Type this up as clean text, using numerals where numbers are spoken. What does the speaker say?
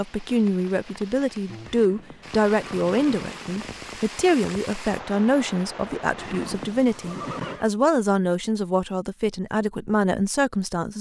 of pecuniary reputability do, directly or indirectly, materially affect our notions of the attributes of divinity, as well as our notions of what are the fit and adequate manner and circumstances